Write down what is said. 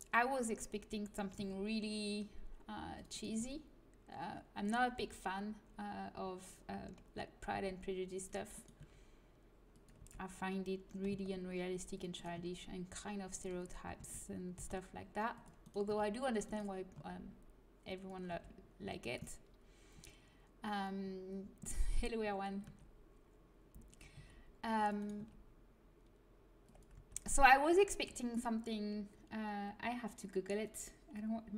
I was expecting something really cheesy. I'm not a big fan of like Pride and Prejudice stuff. I find it really unrealistic and childish and kind of stereotypes and stuff like that. Although I do understand why everyone like it. Hello everyone. So I was expecting something. I have to Google it. I don't